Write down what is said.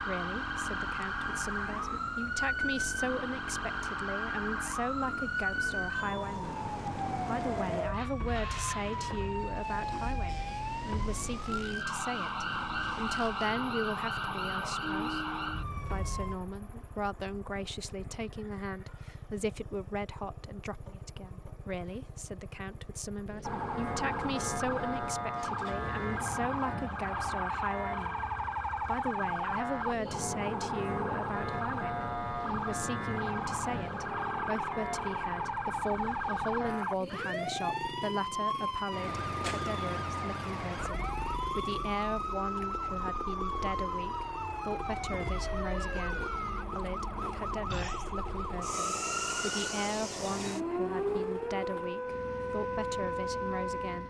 Really? Said the Count with some embarrassment. You attacked me so unexpectedly, I mean so like a ghost or a highwayman. By the way, I have a word to say to you about highwaymen, and we're seeking you to say it. Until then, we will have to be, I suppose, replied Sir Norman, rather ungraciously taking the hand as if it were red hot and dropping it again. Really? Said the Count with some embarrassment. You attacked me so unexpectedly, I mean so like a ghost or a highwayman. By the way, I have a word to say to you about highwaymen, and we're seeking you to say it. Both were to be had, the former a hole in the wall behind the shop, the latter a pallid, cadaverous-looking person, with the air of one who had been dead a week, thought better of it and rose again. Pallid, cadaverous-looking person, with the air of one who had been dead a week, thought better of it and rose again.